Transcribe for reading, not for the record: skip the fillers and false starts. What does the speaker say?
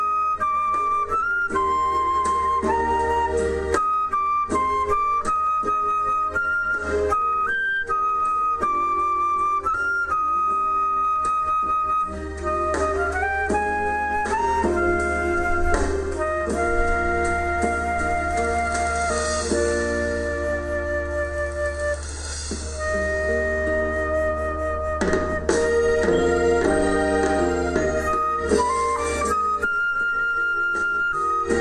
(no speech)